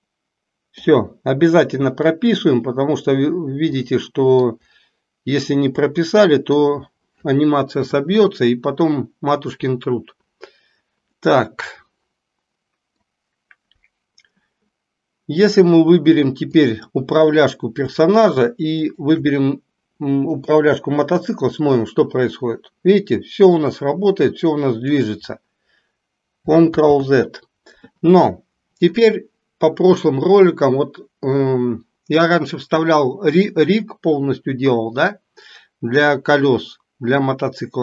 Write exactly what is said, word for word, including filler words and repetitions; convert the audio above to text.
Все, обязательно прописываем, потому что вы видите, что если не прописали, то анимация собьется и потом матушкин труд. Так. Если мы выберем теперь управляшку персонажа и выберем управляшку мотоцикла, смотрим, что происходит. Видите, все у нас работает, все у нас движется. контрол зет. Но теперь по прошлым роликам, вот э, я раньше вставлял риг полностью делал, да, для колес, для мотоцикла.